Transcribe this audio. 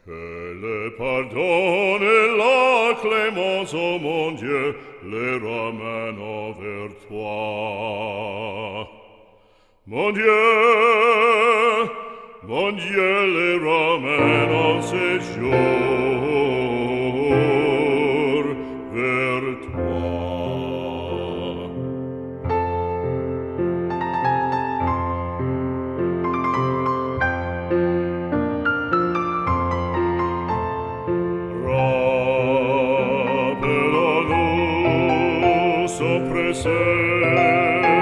Que le pardon et la clémence, ô mon Dieu, les ramènent vers toi. Mon Dieu, les ramène en séjour vers toi. Rappelons-nous oppressés